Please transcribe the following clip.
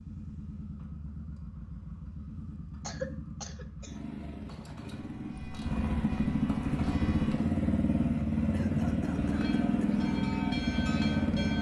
(no speech)